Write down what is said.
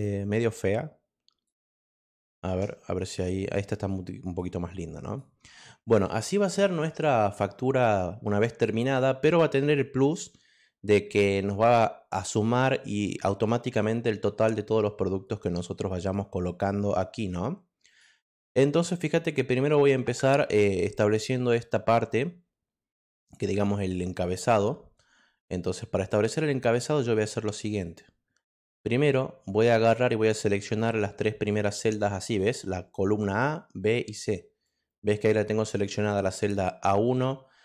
medio fea. A ver si ahí esta está un poquito más linda, ¿no? Bueno, así va a ser nuestra factura una vez terminada, pero va a tener el plus de que nos va a sumar y automáticamente el total de todos los productos que nosotros vayamos colocando aquí, ¿no? Entonces fíjate que primero voy a empezar estableciendo esta parte, que digamos el encabezado. Entonces para establecer el encabezado yo voy a hacer lo siguiente. Primero voy a agarrar y voy a seleccionar las 3 primeras celdas así, ¿ves? La columna A, B y C. ¿Ves que ahí la tengo seleccionada la celda A1,